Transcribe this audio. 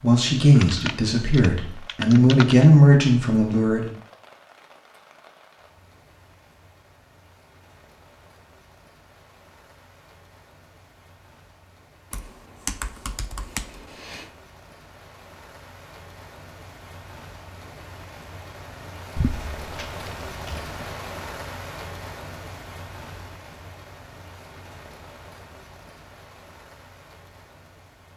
While she gazed, it disappeared, and the moon again emerging from the lurid